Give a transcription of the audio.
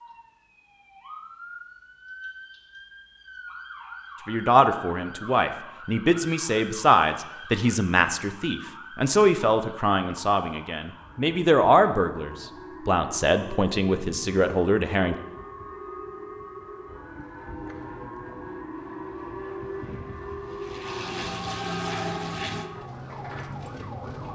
for your daughter for him to wife, and he bids me say besides that he's a master thief." And so he fell to crying and sobbing again. "Maybe there are burglars," Blount said, pointing with his cigarette holder to Harrington.